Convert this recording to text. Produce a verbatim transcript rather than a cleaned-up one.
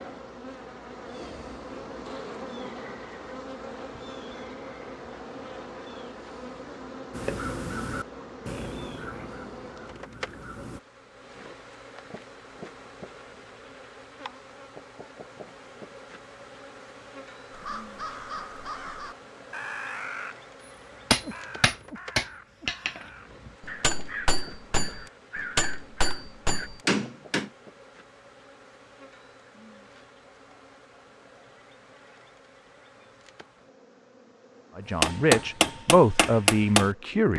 John Rich, both of the Mercury